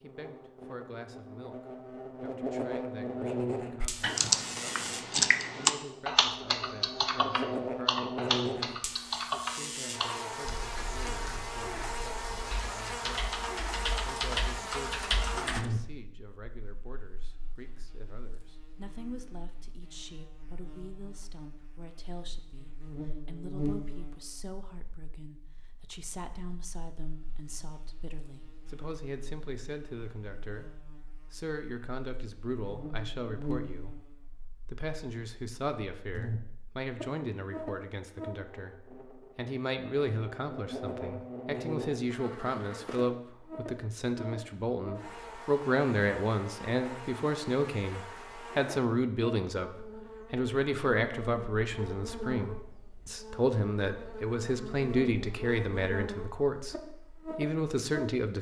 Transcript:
He begged for a glass of milk after trying that green concentrate. He made his breakfast out of that a siege of regular boarders, Greeks and others. Nothing was left to each sheep but a wee little stump where a tail should be, and little Bo Peep was so heartbroken that she sat down beside them and sobbed bitterly. Suppose he had simply said to the conductor, "Sir, your conduct is brutal, I shall report you." The passengers who saw the affair might have joined in a report against the conductor, and he might really have accomplished something. Acting with his usual promptness, Philip, with the consent of Mr. Bolton, broke ground there at once, and, before snow came, had some rude buildings up, and was ready for active operations in the spring. Told him that it was his plain duty to carry the matter into the courts. Even with the certainty of